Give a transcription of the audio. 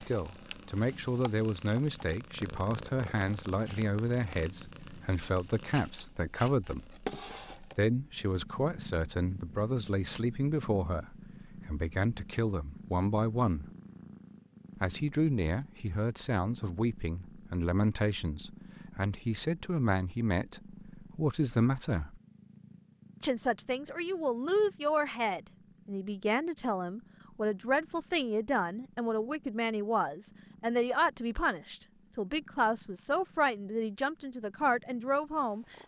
Still, to make sure that there was no mistake, she passed her hands lightly over their heads and felt the caps that covered them. Then she was quite certain the brothers lay sleeping before her, and began to kill them one by one. As he drew near, he heard sounds of weeping and lamentations, and he said to a man he met, "What is the matter?" "Mention such things, or you will lose your head." And he began to tell him what a dreadful thing he had done, and what a wicked man he was, and that he ought to be punished, till Big Klaus was so frightened that he jumped into the cart and drove home,